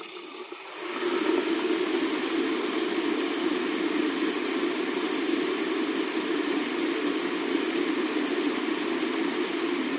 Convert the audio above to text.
(no speech)